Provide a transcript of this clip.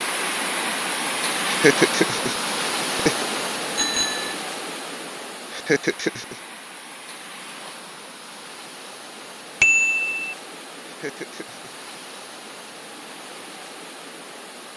(no speech)